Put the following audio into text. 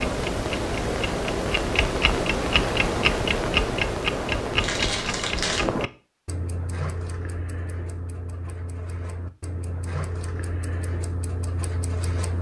(no speech)